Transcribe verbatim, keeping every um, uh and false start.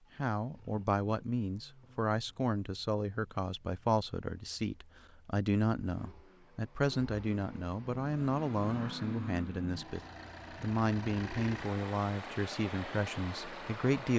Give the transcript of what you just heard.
How, or by what means (for I scorn to sully her cause by falsehood or deceit) I do not know. At present I do not know, but I am not alone or single handed in this business, the mind being painfully alive to receive impressions a great deal